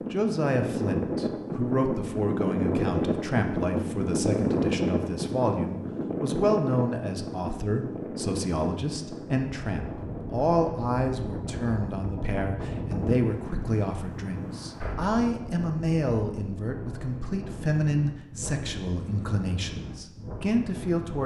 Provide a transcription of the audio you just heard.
Josiah Flint, who wrote the foregoing account of tramp life for the second edition of this volume, was well known as author, sociologist, and tramp. All eyes were turned on the pair, and they were quickly offered drinks. I am a male invert with complete feminine sexual inclinations. Began to feel toward